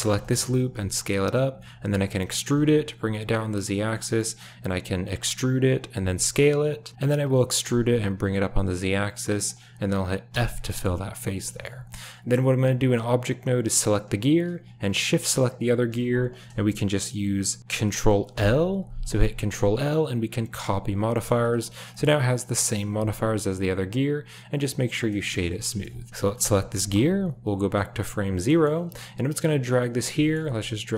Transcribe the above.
select this loop and scale it up, and then I can extrude it to bring it down the z-axis, and I can extrude it and then scale it, and then I will extrude it and bring it up on the z-axis, and then I'll hit F to fill that face there. Then what I'm going to do in object mode is select the gear and shift select the other gear, and we can just use Control L. So hit Control L and we can copy modifiers. So now it has the same modifiers as the other gear, and just make sure you shade it smooth. So let's select this gear. We'll go back to frame 0, and I'm just going to drag this here. Let's just drag